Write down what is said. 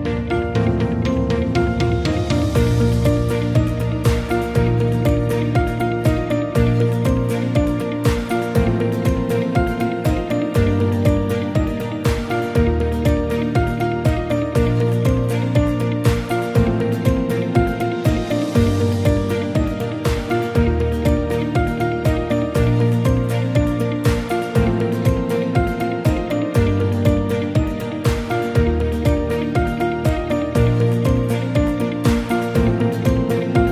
(no speech)